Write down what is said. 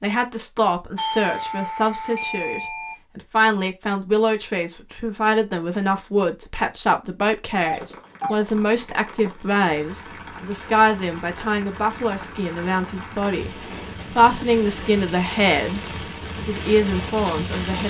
They had to stop and search for a substitute, and finally found willow trees which provided them with enough wood to patch up the boat carriage. One of the most active braves disguised him by tying a buffalo skin around his body, fastening the skin of the head with ears and horns over the head